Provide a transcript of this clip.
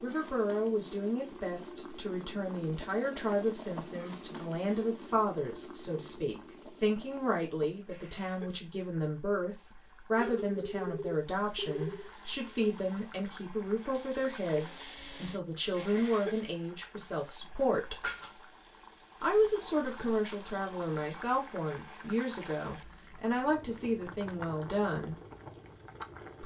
Riverboro was doing its best to return the entire tribe of Simpsons to the land of its fathers, so to speak, thinking rightly that the town which had given them birth, rather than the town of their adoption, should feed them and keep a roof over their heads until the children were of an age for self-support. I was a sort of commercial traveler myself once, years ago, and I like to see the thing well done.